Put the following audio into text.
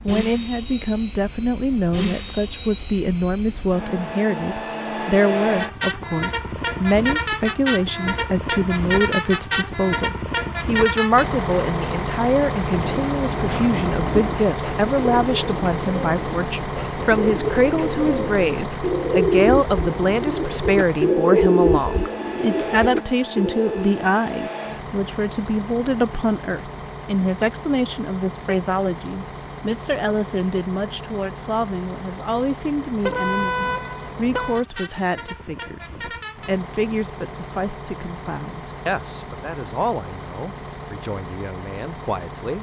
When it had become definitely known that such was the enormous wealth inherited, there were, of course, many speculations as to the mode of its disposal. He was remarkable in the entire and continuous profusion of good gifts ever lavished upon him by fortune. From his cradle to his grave, a gale of the blandest prosperity bore him along. Its adaptation to the eyes, which were to behold it upon earth. In his explanation of this phraseology, Mr. Ellison did much towards solving what has always seemed to me an enigma. Recourse was had to figures, and figures but sufficed to confound. Yes, but that is all I know, rejoined the young man quietly.